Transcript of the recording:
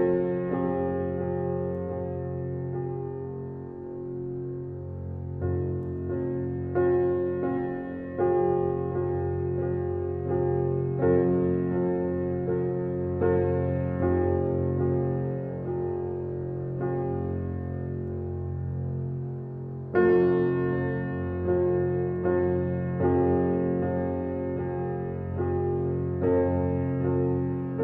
(no speech)